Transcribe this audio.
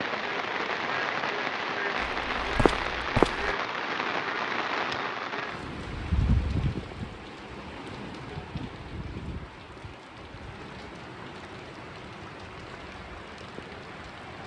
(no speech)